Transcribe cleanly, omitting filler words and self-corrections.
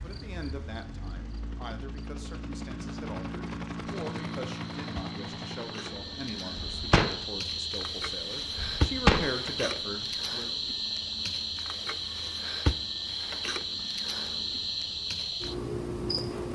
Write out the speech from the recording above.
But at the end of that time, either because circumstances had altered, or because she did not wish to show herself any longer superior towards the skillful sailor, she repaired to Deptford with